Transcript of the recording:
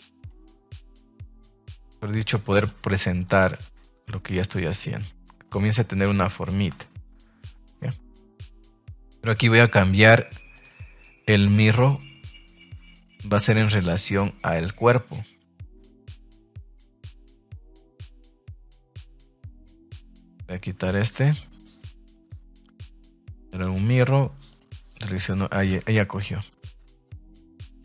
Por dicho, poder presentar lo que ya estoy haciendo. Comienza a tener una formita. ¿Ya? Pero aquí voy a cambiar el mirror. Va a ser en relación al cuerpo. Voy a quitar este. Era un mirror. Selecciono. Ahí ya cogió.